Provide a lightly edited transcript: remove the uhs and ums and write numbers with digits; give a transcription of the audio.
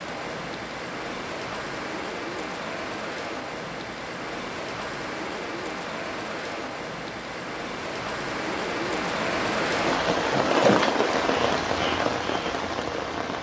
(no speech)